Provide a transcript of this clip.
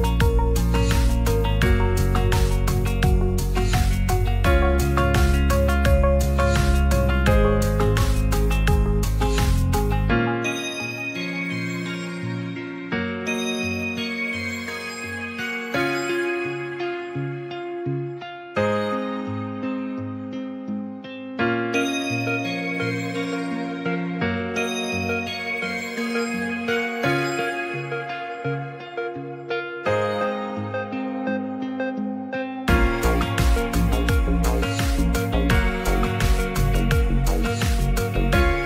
(no speech)